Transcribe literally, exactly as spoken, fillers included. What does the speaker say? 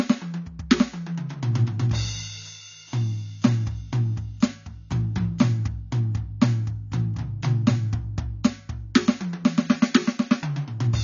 (no speech)